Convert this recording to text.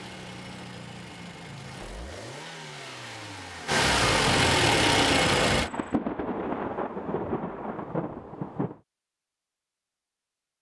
(no speech)